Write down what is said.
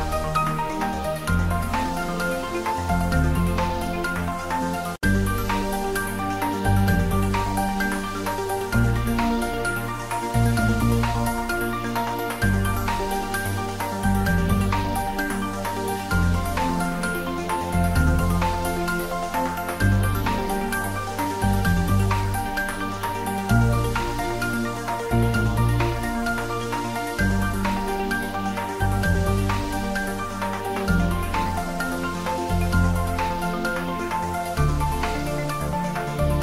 (no speech)